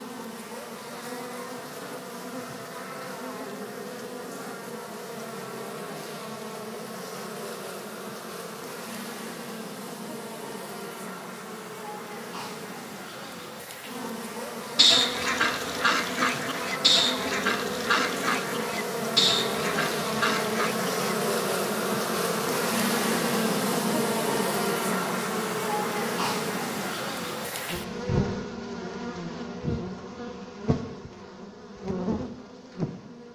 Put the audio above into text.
(no speech)